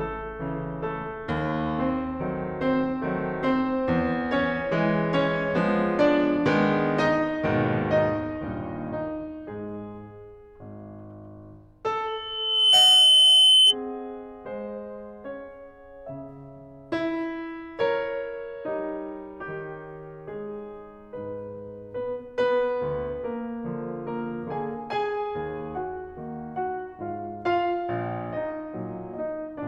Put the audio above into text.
(no speech)